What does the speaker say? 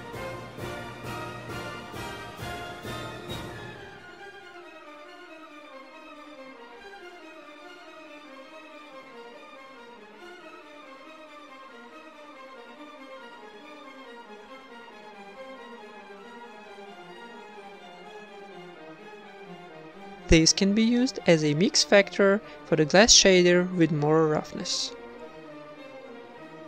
This can be used as a mix factor for the glass shader with more roughness.